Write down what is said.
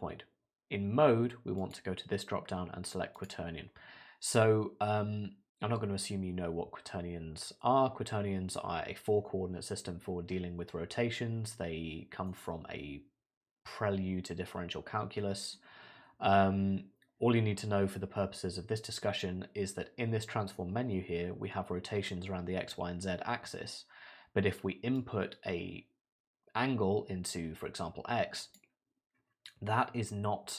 point. In mode, we want to go to this drop down and select quaternion. So I'm not going to assume you know what quaternions are. Quaternions are a 4-coordinate system for dealing with rotations. They come from a prelude to differential calculus. All you need to know for the purposes of this discussion is that in this transform menu here, we have rotations around the X, Y, and Z axis. But if we input an angle into, for example, X, that is not